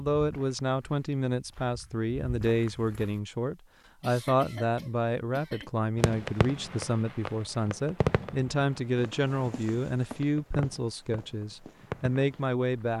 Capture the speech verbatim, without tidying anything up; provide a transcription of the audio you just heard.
Although it was now twenty minutes past three and the days were getting short, I thought that by rapid climbing I could reach the summit before sunset, in time to get a general view and a few pencil sketches, and make my way back